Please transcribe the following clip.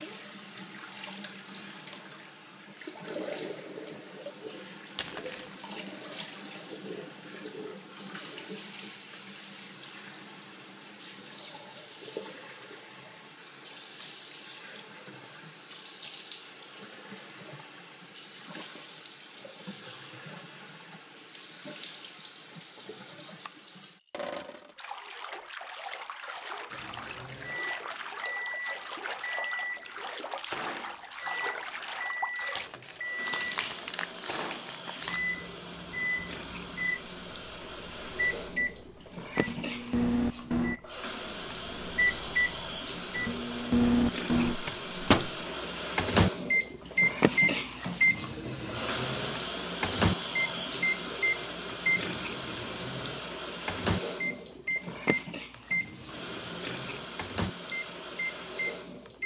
(no speech)